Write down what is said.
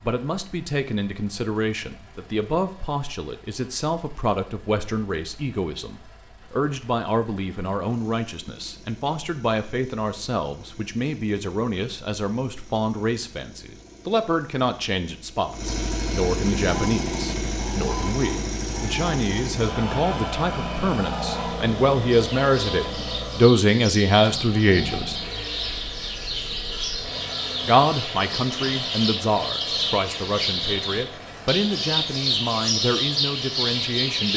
But it must be taken into consideration that the above postulate is itself a product of Western race egoism, urged by our belief in our own righteousness and fostered by a faith in ourselves which may be as erroneous as our most fond race fancies. The leopard cannot change its spots, nor can the Japanese, nor can we. The Chinese has been called the type of permanence, and well he has merited it, dozing as he has through the ages. God, my country, and the Tsar, cries the Russian patriot, but in the Japanese mind there is no differentiation